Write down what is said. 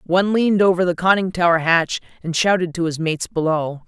One leaned over the conning tower hatch and shouted to his mates below.